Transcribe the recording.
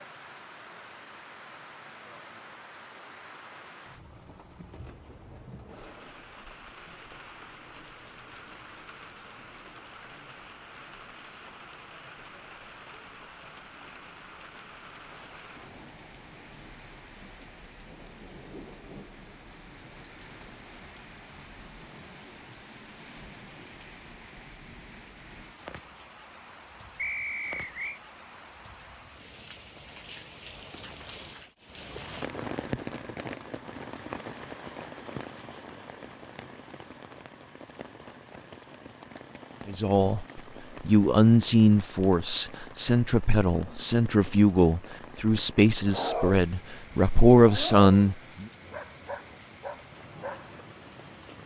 All, you unseen force, centripetal, centrifugal, through spaces spread, rapport of sun,